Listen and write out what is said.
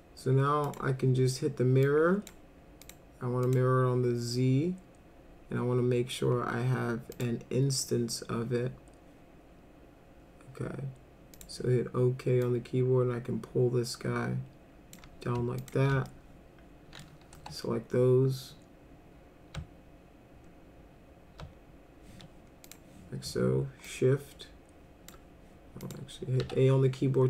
So now I can just hit the mirror. I want to mirror it on the Z, and I want to make sure I have an instance of it. Okay, so hit OK on the keyboard, and I can pull this guy down like that. Select those, like so. Shift. I'll actually hit A on the keyboard